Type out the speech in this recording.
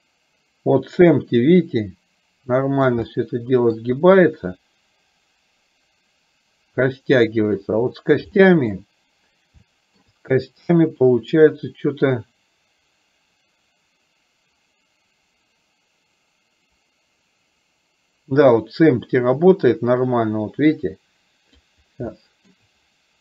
Вот сэмки, видите, нормально все это дело сгибается, растягивается. А вот с костями получается что-то да, вот сэмпти работает нормально, вот видите. Сейчас.